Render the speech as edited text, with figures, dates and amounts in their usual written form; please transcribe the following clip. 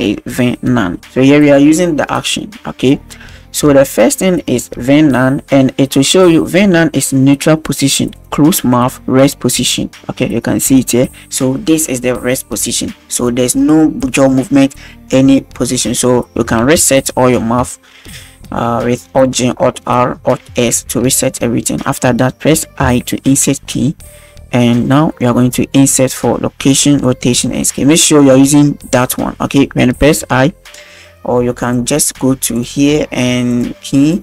event none. So here we are using the action. Okay, so the first thing is then none, and it will show you then none is neutral position, close mouth, rest position. Okay, you can see it here. So this is the rest position, so there's no jaw movement, any position. So you can reset all your mouth with Alt J, Alt R, Alt S to reset everything. After that, press I to insert key, and now we are going to insert for location, rotation, and scale. Make sure you are using that one. Okay, when you press I, or you can just go to here and key